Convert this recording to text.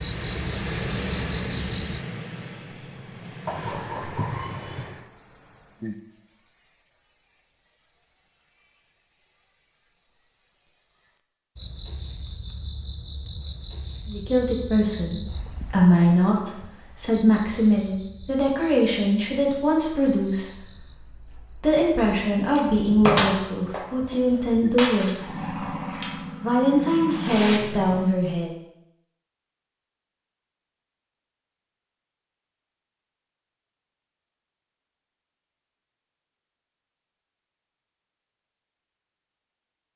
Mm. The guilty person. Am I not? Said Maximil. The decoration should at once produce the impression of being waterproof. What do you intend doing? Valentine held down her head.